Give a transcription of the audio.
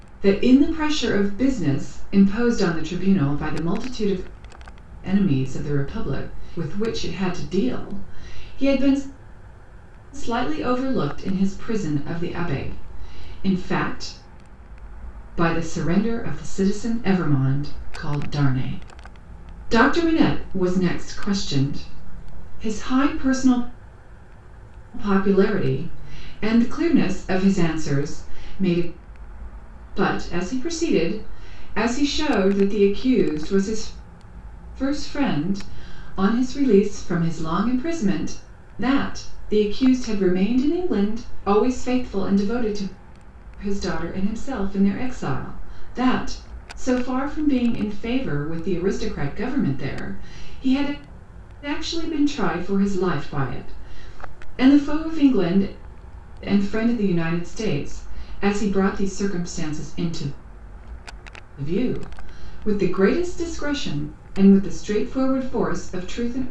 that in the pressure of business imposed on the tribunal by the multitude of enemies of the Republic with which it had to deal, he had been slightly overlooked in his prison of the Abbaye. In fact, by the surrender of the citizen Evrémonde, called Darnay. Dr. Manette was next questioned. His high personal popularity and the clearness of his answers made it, but as he proceeded, as he showed that the accused was his first friend on his release from his long imprisonment, that the accused had remained in England, always faithful and devoted to his daughter and himself in their exile, that, so far from being in favor with the aristocrat government there, he had actually been tried for his life by it, and the foe of England and friend of the United States, as he brought these circumstances into view, with the greatest discretion and with the straightforward force of truth and